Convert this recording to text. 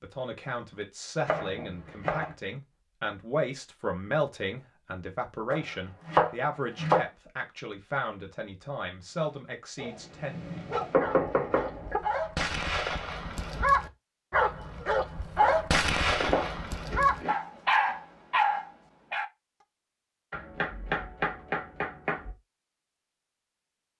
but on account of its settling and compacting, and waste from melting and evaporation, the average depth actually found at any time seldom exceeds 10 feet.